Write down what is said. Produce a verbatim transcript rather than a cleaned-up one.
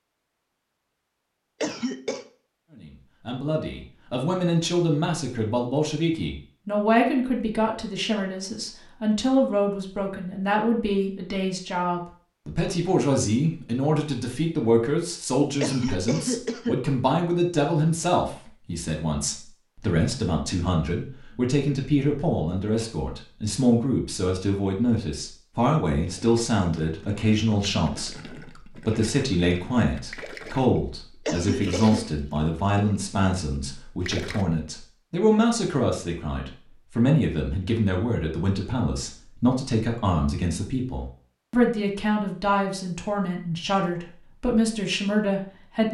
And bloody, of women and children massacred by the Bolsheviki. No wagon could be got to the Sherenesses until a road was broken, and that would be a day's job. The petty bourgeoisie, in order to defeat the workers, soldiers and peasants, would combine with the devil himself, he said once. The rest, about two hundred, were taken to Peter Paul under escort, in small groups so as to avoid notice. Far away still sounded occasional shots, but the city lay quiet, cold, as if exhausted by the violent spasms which had torn it. They will massacre us, they cried, for many of them had given their word at the Winter Palace not to take up arms against the people. I read the account of Dives in torment and shuddered, but Mister Shimerda